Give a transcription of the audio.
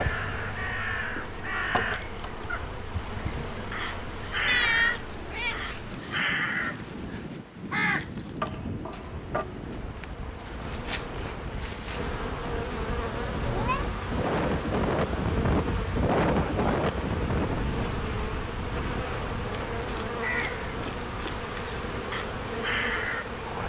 (no speech)